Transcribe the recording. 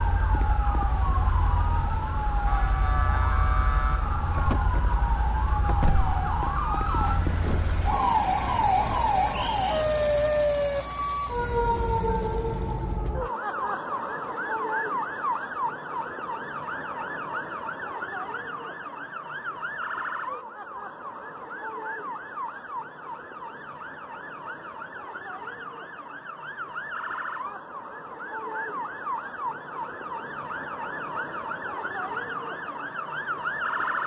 (no speech)